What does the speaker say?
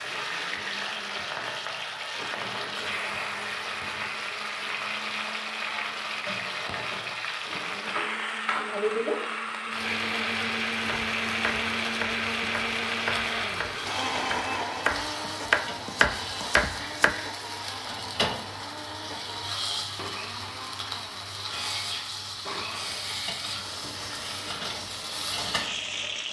(no speech)